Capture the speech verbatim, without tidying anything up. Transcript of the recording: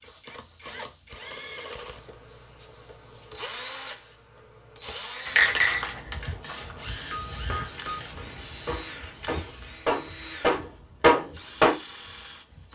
(no speech)